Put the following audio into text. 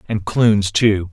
and Clunes too.